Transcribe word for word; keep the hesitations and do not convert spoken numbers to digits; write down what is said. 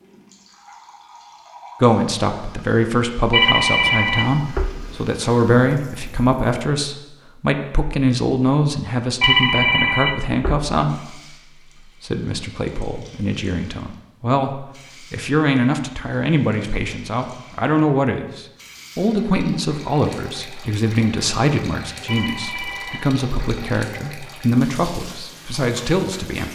Go and stop at the very first public house outside town, so that Sowerberry, if you come up after us, might poke in his old nose and have us taken back in a cart with handcuffs on," said Mister Claypole in a jeering tone. "Well, if you ain't enough to tire anybody's patience out, I don't know what is." Old acquaintance of Oliver's, exhibiting decided marks of genius, becomes a public character in the metropolis, besides tills to be empty.